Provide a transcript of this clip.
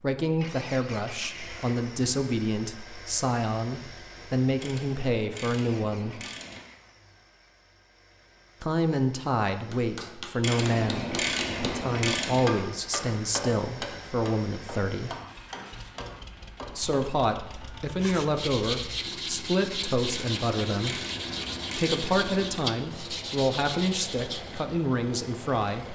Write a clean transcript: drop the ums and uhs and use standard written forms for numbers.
breaking the hairbrush on the disobedient scion, then making him pay for a new one. Time and tide wait for no man. Time always stands still for a woman of 30. Serve hot. If any are left over, split, toast, and butter them. Take a part at a time, roll half an inch thick, cut in rings, and fry.